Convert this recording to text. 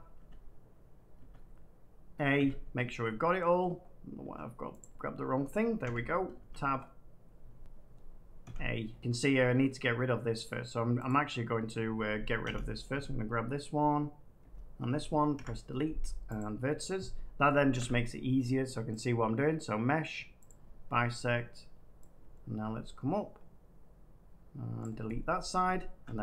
A, make sure we've got it all. I've grabbed the wrong thing. There we go. Tab. A. You can see here I need to get rid of this first. So I'm actually going to get rid of this first. I'm going to grab this one and this one, press delete and vertices. That then just makes it easier so I can see what I'm doing. So mesh, bisect. Now let's come up and delete that side. And then